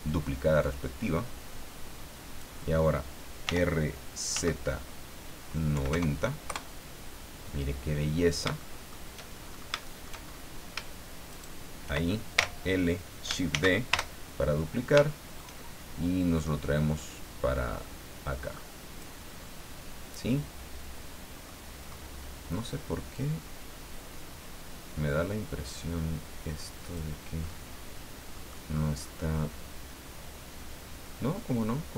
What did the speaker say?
duplicada respectiva. Y ahora RZ90. Mire qué belleza. Ahí L Shift D para duplicar y nos lo traemos para acá. ¿Sí? No sé por qué me da la impresión esto de que no está. No, ¿cómo no?